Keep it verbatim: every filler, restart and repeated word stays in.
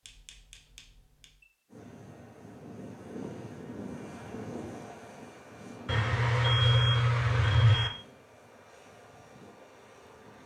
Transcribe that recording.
(no speech)